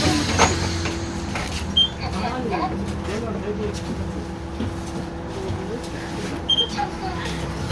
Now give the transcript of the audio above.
(no speech)